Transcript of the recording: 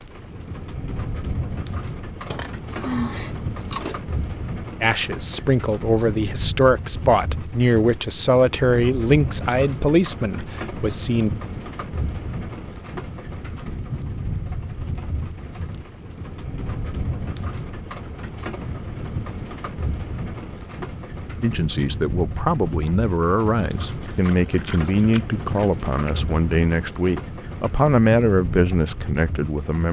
Ashes sprinkled over the historic spot, near which a solitary lynx-eyed policeman was seen agencies that will probably never arise. Can make it convenient to call upon us one day next week upon a matter of business connected with a member